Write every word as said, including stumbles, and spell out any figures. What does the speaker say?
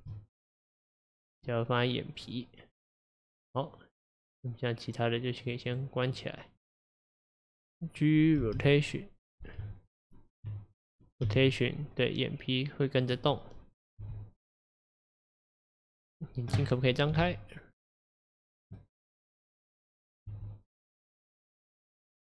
就要放在眼皮。好，像其他的就可以先关起来。G rotation rotation 对，眼皮会跟着动。眼睛可不可以张开？